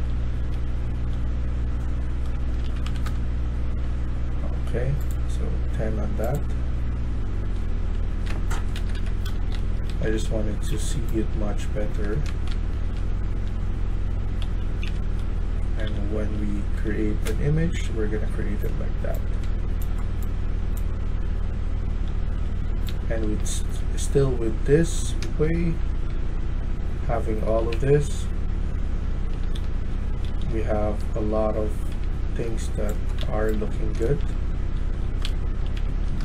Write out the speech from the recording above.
Okay, so 10 on that. I just wanted to see it much better. And when we create an image, we're going to create it like that. And it's still with this way, having all of this, we have a lot of things that are looking good.